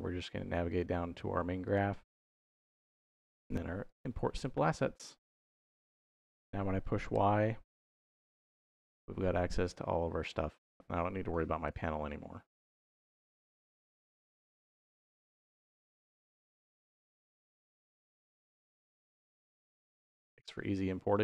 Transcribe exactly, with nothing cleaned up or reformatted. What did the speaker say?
we're just going to navigate down to our main graph and then our import simple assets. Now when I push Y, we've got access to all of our stuff. I don't need to worry about my panel anymore. Thanks for easy importing.